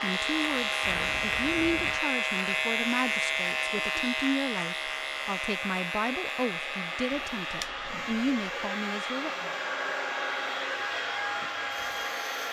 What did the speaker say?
In 2 words, sir, if you mean to charge him before the magistrates with attempting your life, I'll take my Bible oath you did attempt it, and you may call me as your witness.